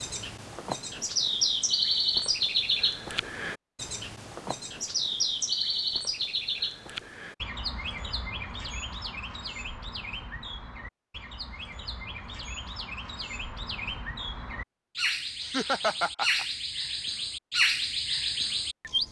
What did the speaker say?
(no speech)